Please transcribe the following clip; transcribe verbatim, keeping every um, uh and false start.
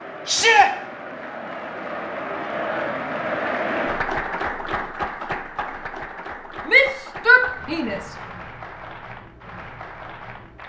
Shit! Mister Penis.